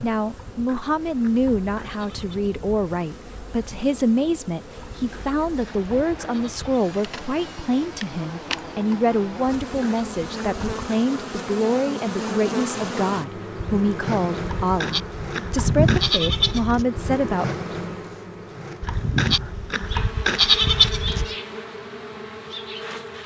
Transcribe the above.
Now, Muhammad knew not how to read or write, but to his amazement, he found that the words on the scroll were quite plain to him, and he read a wonderful message that proclaimed the glory and the greatness of God, whom he called Allah. To spread the faith, Muhammad set about